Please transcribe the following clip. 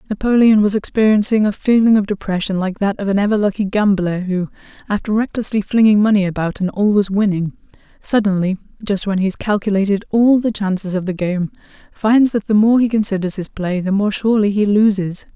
Napoleon was experiencing a feeling of depression like that of an ever-lucky gambler who, after recklessly flinging money about and always winning, suddenly, just when he's calculated all the chances of the game, finds that the more he considers his play, the more surely he loses.